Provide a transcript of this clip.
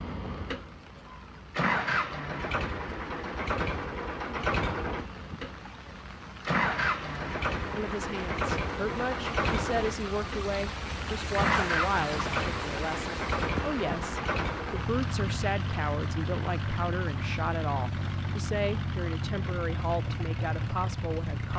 One of his hands. Hurt much? He said as he worked away. Just watching the wiles after a lesson. Oh yes. The brutes are sad cowards and don't like powder and shot at all. To say, during a temporary halt to make out if possible what had